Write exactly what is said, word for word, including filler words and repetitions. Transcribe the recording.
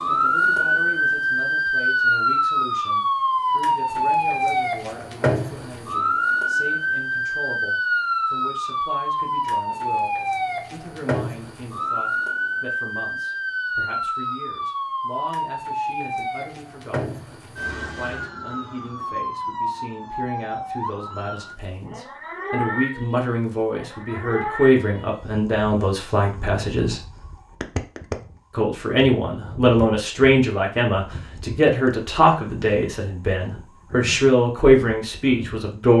Put the little battery with its metal plates in a weak solution through the perennial reservoir of electrical energy, safe and controllable, from which supplies could be drawn at will. Into her mind came the thought that for months, perhaps for years, long after she had been utterly forgotten, her white, unheeding face would be seen peering out through those latticed panes, and a weak, muttering voice would be heard quavering up and down those flagged passages. Cold for anyone, let alone a stranger like Emma, to get her to talk of the days that had been. Her shrill, quavering speech was of gold.